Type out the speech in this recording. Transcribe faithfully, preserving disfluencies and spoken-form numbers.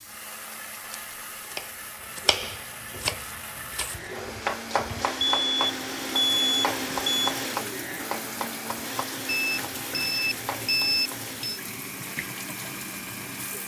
(no speech)